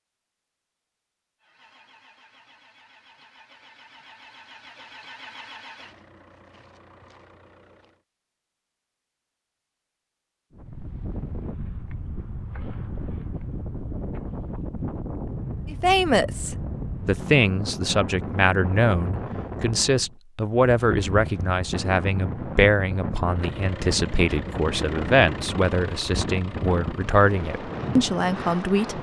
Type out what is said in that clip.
Famous. The things the subject matter known consist of whatever is recognized as having a bearing upon the anticipated course of events, whether assisting or retarding it.